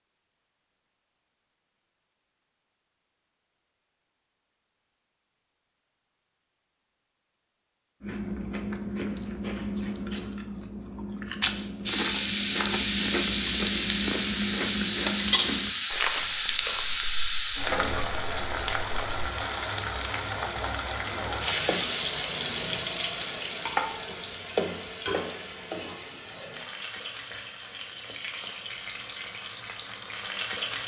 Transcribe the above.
(no speech)